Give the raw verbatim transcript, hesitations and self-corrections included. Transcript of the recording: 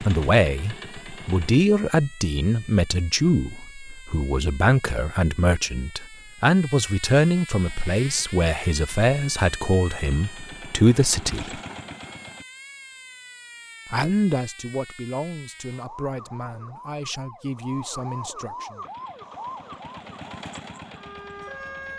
On the way, Buddir ad-Din met a Jew who was a banker and merchant, and was returning from a place where his affairs had called him to the city. And as to what belongs to an upright man, I shall give you some instruction.